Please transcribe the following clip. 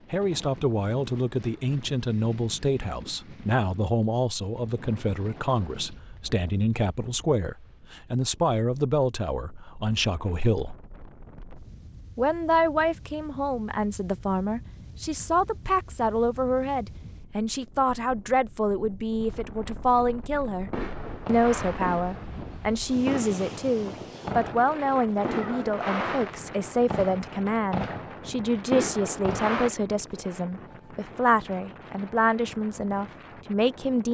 Harry stopped a while to look at the ancient and noble State House, now the home also of the Confederate Congress, standing in Capitol Square, and the spire of the bell tower on Shockoe Hill. "When thy wife came home," answered the farmer, "she saw the pack saddle over her head, and she thought how dreadful it would be if it were to fall and kill her. She knows her power, and she uses it too, but well knowing that to wheedle and coax is safer than to command, she judiciously tempers her despotism with flattery and blandishments enough to make him deem